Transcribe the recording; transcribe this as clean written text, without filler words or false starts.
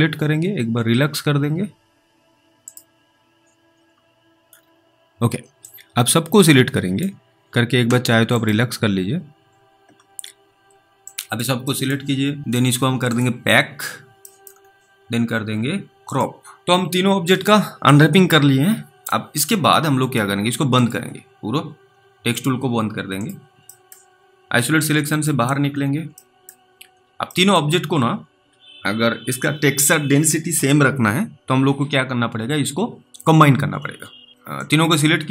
Select करेंगे, एक बार relax कर देंगे। ओके, आप सबको सिलेक्ट करेंगे, करके एक बार चाहे तो आप रिलैक्स कर लीजिए। अभी सबको सिलेक्ट कीजिए, देन इसको हम कर देंगे पैक, देन कर देंगे क्रॉप। तो हम तीनों ऑब्जेक्ट का अनरैपिंग कर लिए हैं। अब इसके बाद हम लोग क्या करेंगे, इसको बंद करेंगे, पूरा टेक्स्ट टूल को बंद कर देंगे। आइसोलेट सिलेक्शन से बाहर निकलेंगे। अब तीनों ऑब्जेक्ट को ना, अगर इसका टेक्सचर डेंसिटी सेम रखना है तो हम लोग को क्या करना पड़ेगा, इसको कंबाइन करना पड़ेगा। तीनों को सिलेक्ट